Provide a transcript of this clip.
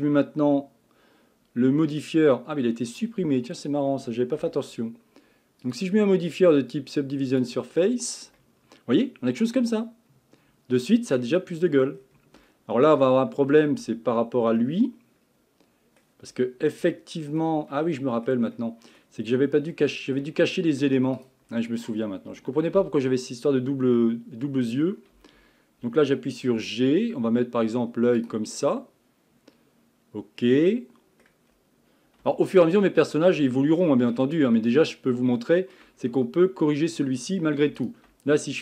Je vais maintenant le modifieur. Ah, mais il a été supprimé. Tiens, c'est marrant, ça, j'avais pas fait attention. Donc, si je mets un modifieur de type Subdivision Surface, vous voyez, on a quelque chose comme ça. De suite, ça a déjà plus de gueule. Alors là, on va avoir un problème, c'est par rapport à lui. Parce que effectivement, ah oui, je me rappelle maintenant, c'est que j'avais dû cacher les éléments. Ah, je me souviens maintenant. Je ne comprenais pas pourquoi j'avais cette histoire de doubles yeux. Donc là, j'appuie sur G. On va mettre par exemple l'œil comme ça. OK. Alors au fur et à mesure, mes personnages évolueront, bien entendu. Hein, mais déjà, je peux vous montrer, c'est qu'on peut corriger celui-ci malgré tout. Là, si je